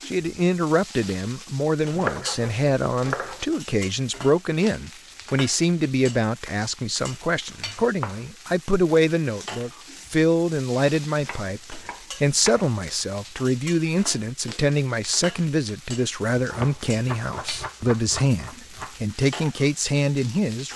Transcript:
She had interrupted him more than once and had on 2 occasions broken in when he seemed to be about to ask me some question. Accordingly, I put away the notebook, filled and lighted my pipe, and settled myself to review the incidents attending my second visit to this rather uncanny house. Of his hand, and taking Kate's hand in his,